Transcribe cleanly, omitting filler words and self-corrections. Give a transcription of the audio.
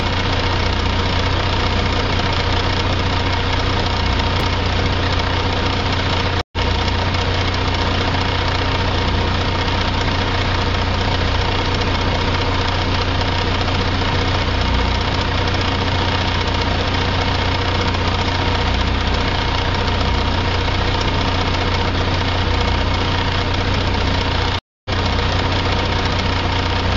(no speech)